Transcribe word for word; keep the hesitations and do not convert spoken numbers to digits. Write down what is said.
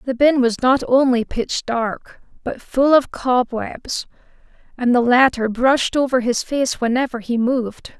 The bin was not only pitch dark, but full of cobwebs, and the latter brushed over his face whenever he moved.